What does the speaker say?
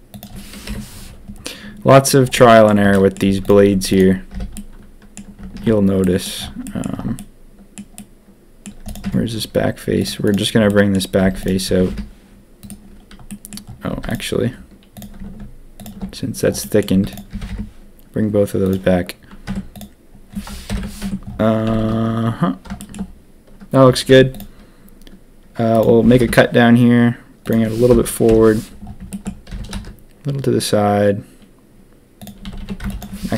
Lots of trial and error with these blades here. You'll notice. Where's this back face? We're just going to bring this back face out. Oh, actually, since that's thickened, bring both of those back. That looks good. We'll make a cut down here, bring it a little bit forward, a little to the side.